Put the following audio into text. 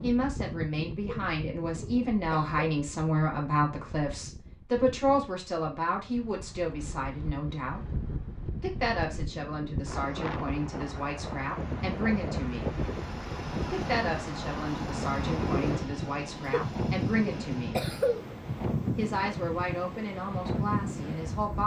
He must have remained behind and was even now hiding somewhere about the cliffs. The patrols were still about. He would still be sighted, no doubt. "Pick that up," said Shevlin to the sergeant, pointing to this white scrap, "and bring it to me." "Pick that up," said Shevlin to the sergeant, pointing to this white scrap, "and bring it to me." His eyes were wide open and almost glassy, and his whole body